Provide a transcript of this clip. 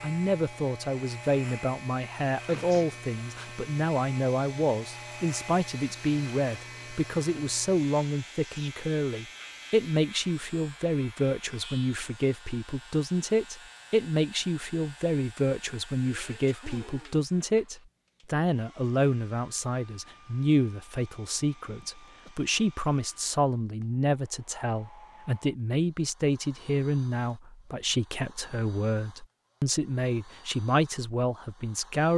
I never thought I was vain about my hair of all things, but now I know I was, in spite of its being red, because it was so long and thick and curly. It makes you feel very virtuous when you forgive people, doesn't it? It makes you feel very virtuous when you forgive people, doesn't it? Diana, alone of outsiders, knew the fatal secret, but she promised solemnly never to tell, and it may be stated here and now that she kept her word. Once it made, she might as well have been scouring